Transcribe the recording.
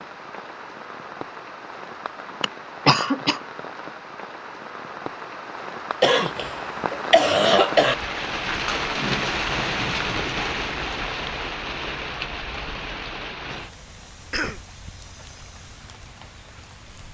(no speech)